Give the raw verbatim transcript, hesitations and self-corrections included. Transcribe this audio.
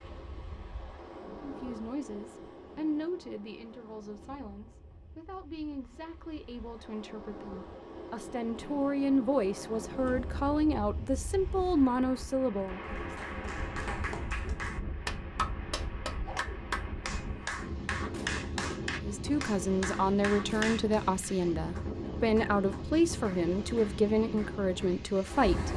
confused noises and noted the intervals of silence without being exactly able to interpret them. A stentorian voice was heard calling out the simple monosyllable. His two cousins, on their return to the hacienda, been out of place for him to have given encouragement to a fight.